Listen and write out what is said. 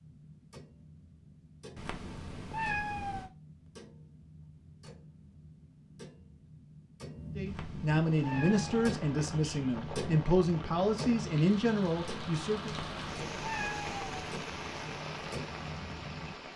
Nominating ministers and dismissing them, imposing policies, and in general, usurping.